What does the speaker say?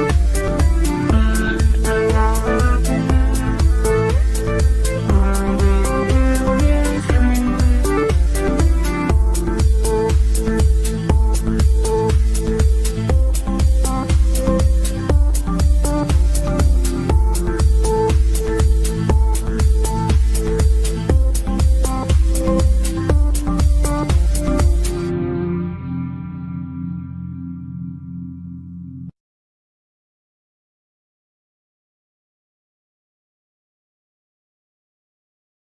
(no speech)